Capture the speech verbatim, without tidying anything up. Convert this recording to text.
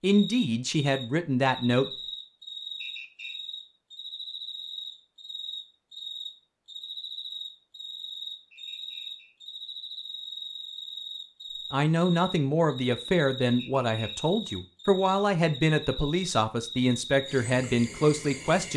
Indeed, she had written that note I know nothing more of the affair than what I have told you, for while I had been at the police office, the inspector had been closely questioned